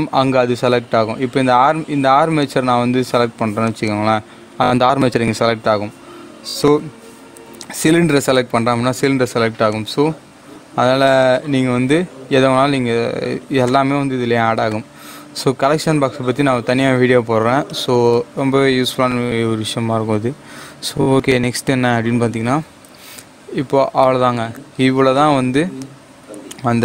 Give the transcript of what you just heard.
அங்கே அது செலக்ட் ஆகும். இப்போ இந்த ஆர்மேச்சர் நான் வந்து செலக்ட் பண்ணுறேன்னு வச்சுக்கோங்களேன், அந்த ஆர்மேச்சர் இங்கே செலக்ட் ஆகும். ஸோ சிலிண்டரை செலக்ட் பண்ணுறோம்னா சிலிண்டர் செலக்ட் ஆகும். ஸோ அதனால் நீங்கள் வந்து எதை வேணாலும் நீங்கள் எல்லாமே வந்து இதில் ஆட் ஆகும். ஸோ கலெக்ஷன் பாக்ஸை பற்றி நான் தனியாக வீடியோ போடுறேன். ஸோ ரொம்ப யூஸ்ஃபுல்லான ஒரு விஷயமா இருக்கும் அது. ஸோ ஓகே, நெக்ஸ்ட் என்ன அப்படின்னு பார்த்தீங்கன்னா, இப்போது அவ்வளோதாங்க. இவ்வளோ தான் வந்து அந்த